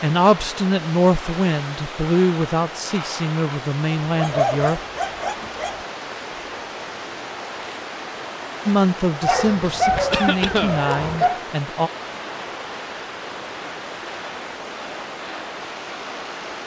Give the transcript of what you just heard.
An obstinate north wind blew without ceasing over the mainland of Europe. Month of December 1689, and all